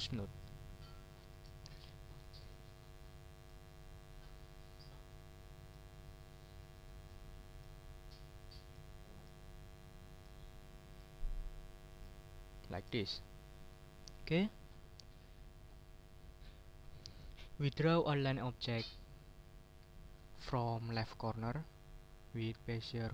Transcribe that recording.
10분. Like this. Okay. We draw a line object from left corner with bezier